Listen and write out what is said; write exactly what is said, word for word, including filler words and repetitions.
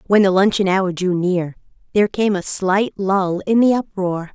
When the luncheon hour drew near, there came a slight lull in the uproar.